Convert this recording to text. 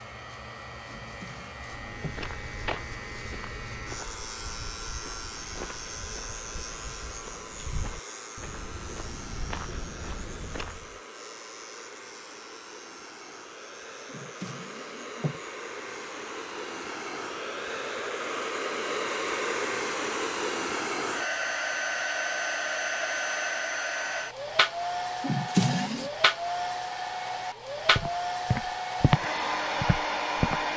(no speech)